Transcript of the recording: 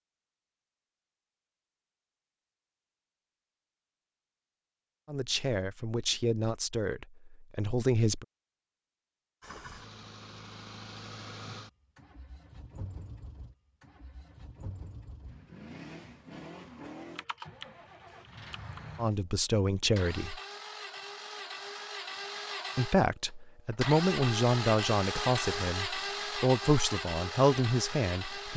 on the chair from which he had not stirred, and holding his breath. Fond of bestowing charity. In fact, at the moment when Jean Valjean accosted him, old Fauchelevent held in his hand